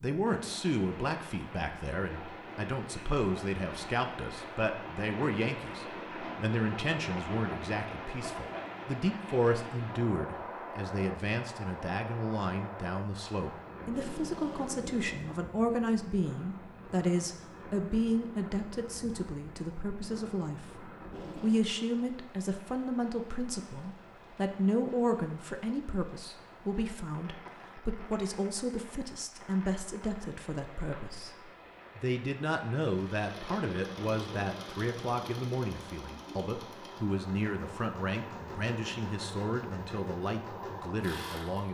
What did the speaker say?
They weren't Sioux or Blackfeet back there, and I don't suppose they'd have scalped us, but they were Yankees, and their intentions weren't exactly peaceful. The deep forest endured as they advanced in a diagonal line down the slope. In the physical constitution of an organized being, that is, a being adapted suitably to the purposes of life, we assume it as a fundamental principle that no organ for any purpose will be found but what is also the fittest and best adapted for that purpose. They did not know that part of it was that 3 o'clock in the morning feeling. Talbot, who was near the front rank, brandishing his sword until the light glittered along